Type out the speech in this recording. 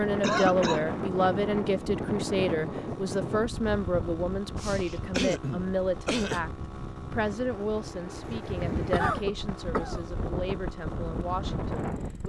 Vernon of Delaware, beloved and gifted crusader, was the first member of the Woman's Party to commit a militant act. President Wilson, speaking at the dedication services of the Labor Temple in Washington,